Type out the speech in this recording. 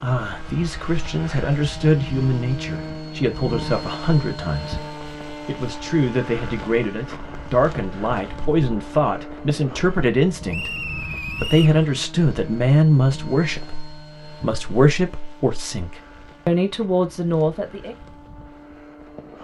Ah, these Christians had understood human nature. She had told herself 100 times. It was true that they had degraded it, darkened light, poisoned thought, misinterpreted instinct. But they had understood that man must worship or sink. Only towards the north at the...